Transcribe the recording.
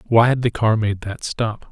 Why had the car made that stop?